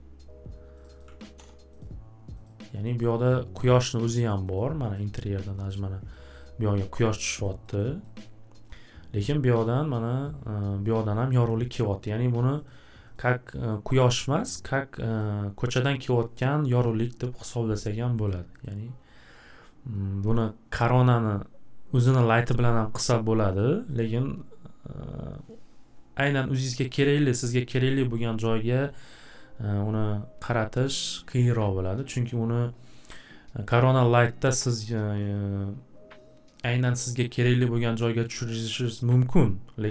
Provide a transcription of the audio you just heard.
Ya'ni bu yoqda quyoshni o'zi ham bor. Mana interyerdan mana bu yoqga quyosh tushyapti. Lekin bu yoqdan mana bu yoqdan ham yorug'lik kelyapti. Ya'ni buni как quyosh emas, как ko'chadan kelayotgan yorug'lik deb hisoblasak ham bo'ladi. Ya'ni buni koronani o'zini layti bilan ham qilsa bo'ladi, lekin aynan o'zingizga kerakli, sizga kerakli bo'lgan joyga uni qaratish qiyinroq bo'ladi. Chunki uni korona lightda siz aynan sizga kerakli bo'lgan joyga tushirishingiz mumkin.